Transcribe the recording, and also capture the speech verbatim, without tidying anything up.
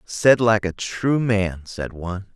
"Said like a true man," said one.